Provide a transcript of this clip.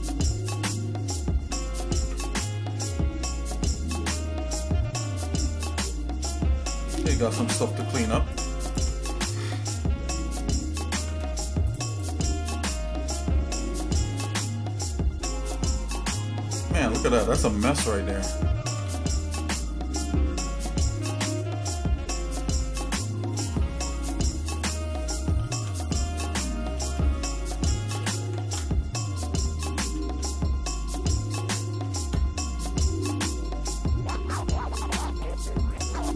Okay, got some stuff to clean up. Man, look at that. That's a mess right there.